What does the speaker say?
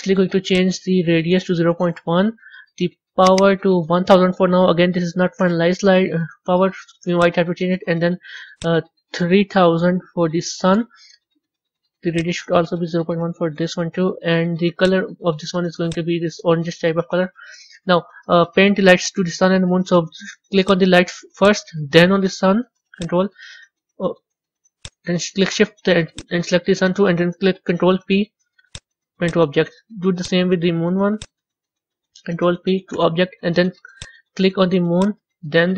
going to change the radius to 0.1, the power to 1000 for now. Again, this is not finalized light power, we might have to change it, and then 3000 for the sun. The radius should also be 0.1 for this one too, and the color of this one is going to be this orangish type of color. Now paint the lights to the sun and the moon. So click on the light first, then on the sun, control, then click shift and select the sun too, and then click control P, paint to object. Do the same with the moon one, control P to object, and then click on the moon, then